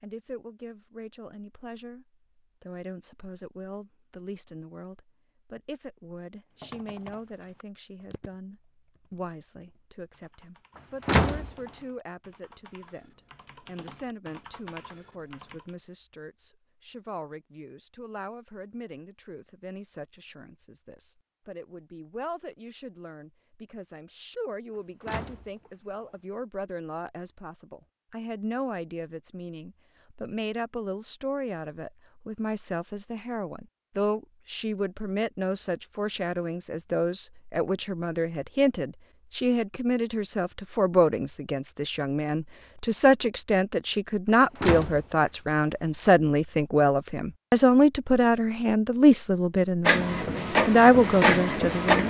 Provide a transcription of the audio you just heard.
and if it will give Rachel any pleasure, though I don't suppose it will, the least in the world, but if it would, she may know that I think she has done wisely to accept him." But the words were too apposite to the event, and the sentiment too much in accordance with Mrs. Sturt's chivalric views to allow of her admitting the truth of any such assurance as this. "But it would be well that you should learn, because I'm sure you will be glad to think as well of your brother-in-law as possible." I had no idea of its meaning, but made up a little story out of it, with myself as the heroine, though she would permit no such foreshadowings as those at which her mother had hinted. She had committed herself to forebodings against this young man to such extent that she could not wheel her thoughts round and suddenly think well of him, as only to put out her hand the least little bit in the wind, and I will go the rest of the way.